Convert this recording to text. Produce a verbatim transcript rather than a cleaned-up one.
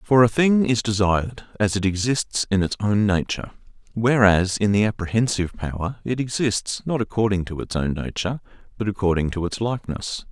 For a thing is desired as it exists in its own nature, whereas in the apprehensive power it exists not according to its own nature, but according to its likeness.